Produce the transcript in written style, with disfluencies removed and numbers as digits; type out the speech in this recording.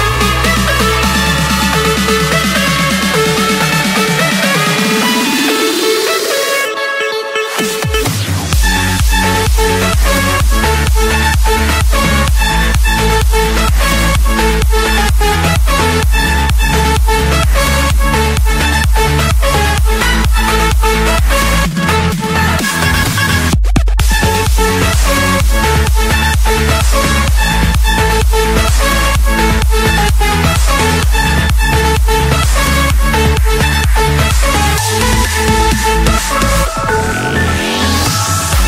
(no speech)